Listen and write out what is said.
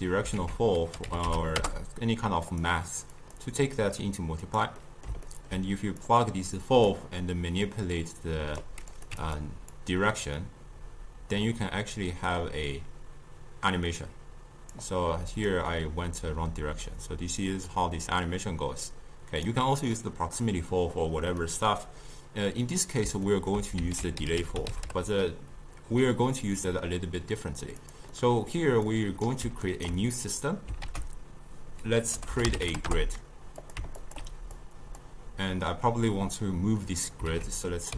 directional fall or any kind of math to take that into multiply. And if you plug this fall and manipulate the direction, then you can actually have a animation. So here I went the wrong direction. So this is how this animation goes. Okay, you can also use the proximity fall for whatever stuff. In this case, we're going to use the delay fall, but we are going to use that a little bit differently. So here we're going to create a new system. Let's create a grid. And I probably want to move this grid, so let's